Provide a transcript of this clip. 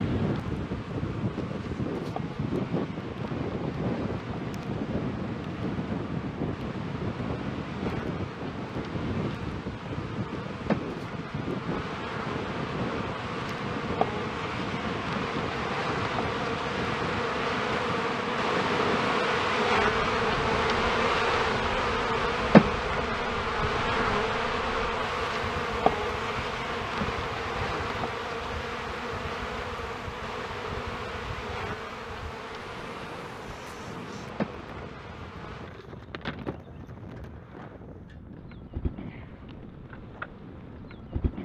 (no speech)